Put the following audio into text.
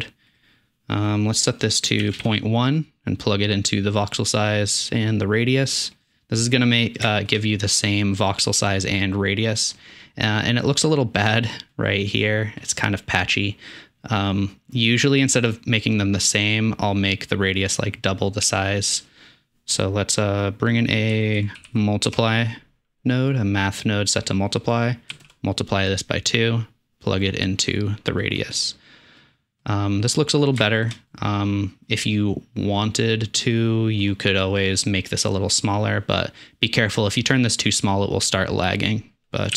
script. Let's set this to 0.1 and plug it into the voxel size and the radius. This is going to give you the same voxel size and radius. And it looks a little bad right here. It's kind of patchy. Usually instead of making them the same, I'll make the radius like double the size. So let's bring in a multiply node, a math node set to multiply this by 2, plug it into the radius. This looks a little better. If you wanted to, you could always make this a little smaller, but be careful. If you turn this too small, it will start lagging. But